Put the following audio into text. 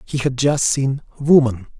He had just seen woman.